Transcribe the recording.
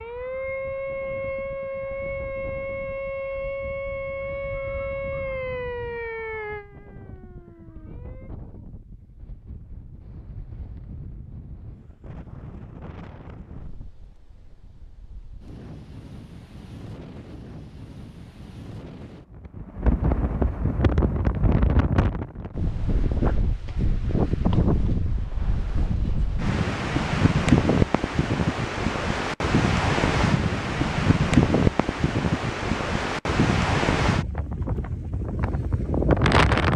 (no speech)